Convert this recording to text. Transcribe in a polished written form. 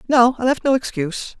No, I left no excuse.